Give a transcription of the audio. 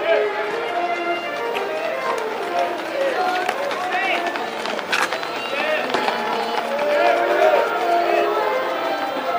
(no speech)